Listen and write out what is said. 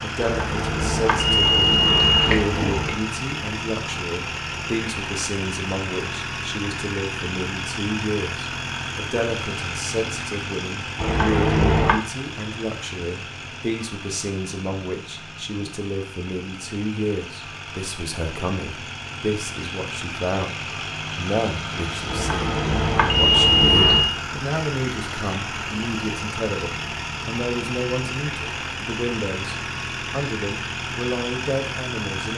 delicate, sensitive beauty and luxury, these were the scenes among which she was to live for nearly 2 years. A delicate and sensitive woman, beauty and luxury, these were the scenes among which she was to live for nearly 2 years. This was her coming. This is what she found. Now we shall see what she did. But now the news was come, immediate and terrible, and there was no one to meet it. The windows, under them, were lying dead animals in